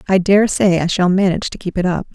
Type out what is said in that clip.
I dare say I shall manage to keep it up.